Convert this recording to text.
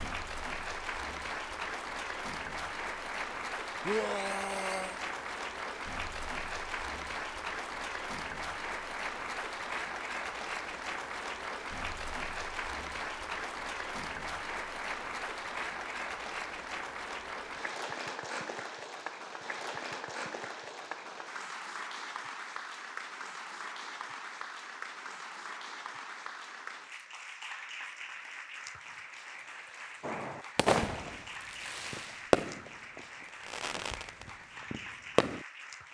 (no speech)